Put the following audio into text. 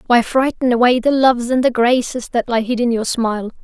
Why frighten away the loves and the graces that lie hid in your smile?